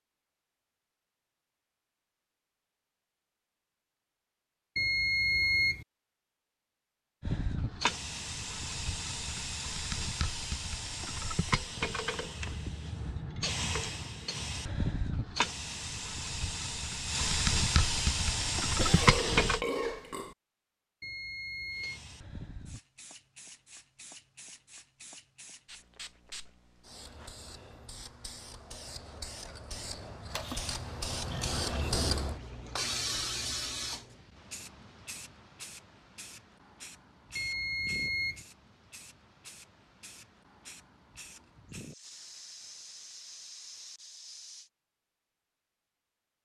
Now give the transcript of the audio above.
(no speech)